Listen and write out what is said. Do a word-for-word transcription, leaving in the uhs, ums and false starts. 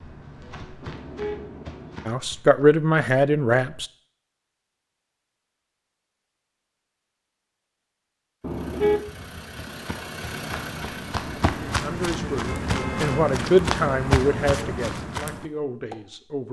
Mouse got rid of my hat in wraps. And what a good time we would have together, like the old days over